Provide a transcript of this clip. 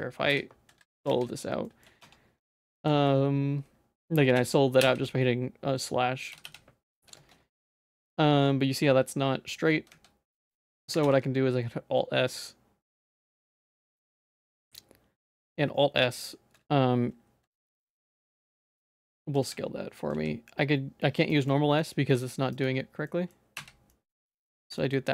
if I sold this out. Again, I sold that out just by hitting a slash. But you see how that's not straight. So what I can do is I can hit Alt-S. And Alt-S will scale that for me. I can't use normal S because it's not doing it correctly. So I do it that